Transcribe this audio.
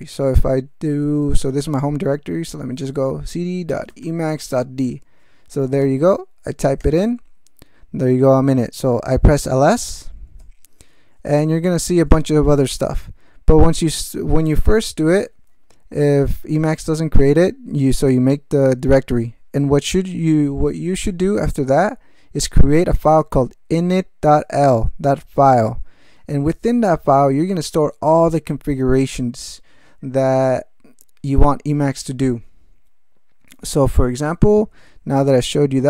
So if I do, so this is my home directory, so let me just go cd.emacs.d. so there you go, I type it in, there you go, I'm in it. So I press ls and you're gonna see a bunch of other stuff, but when you first do it, if Emacs doesn't create it, you make the directory, and what you should do after that is create a file called init.l, that file, and within that file you're gonna store all the configurations that you want Emacs to do. So for example, now that I showed you